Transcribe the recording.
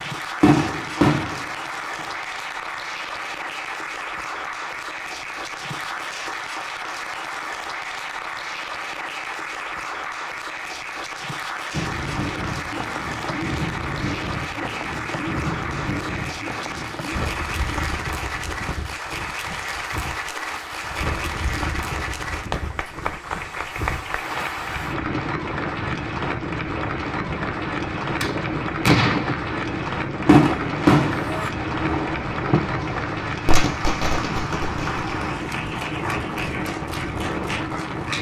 (no speech)